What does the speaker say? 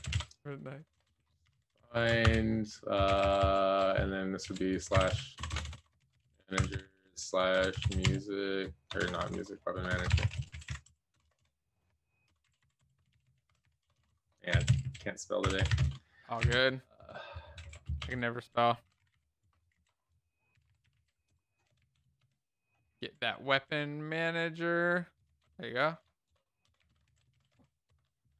Find, and then this would be /manager /music, or not music, probably manager. Man, can't spell today. All good. I can never spell. Get that weapon manager. There you go.